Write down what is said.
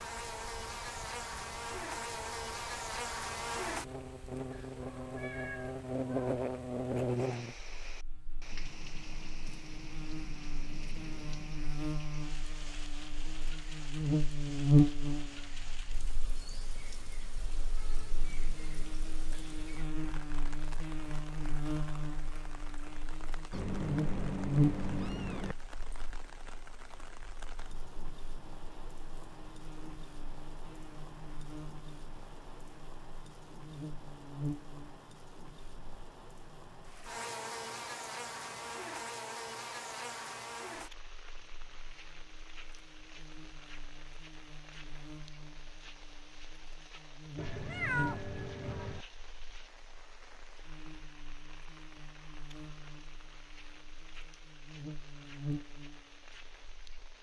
(no speech)